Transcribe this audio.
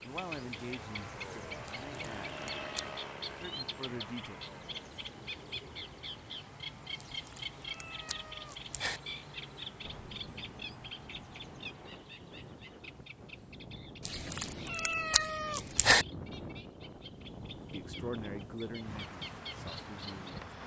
And while I'm engaged in this decision, I might add certain further details. The extraordinary glittering necklace itself revealed